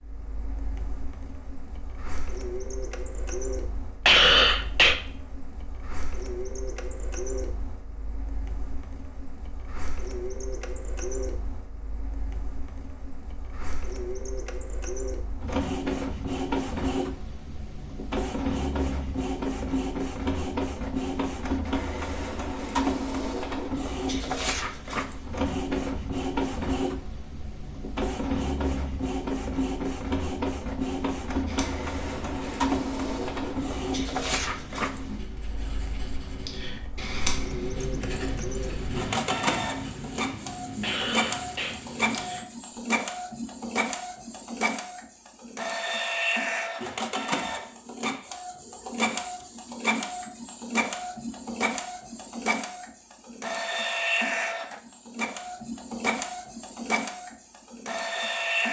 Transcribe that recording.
(no speech)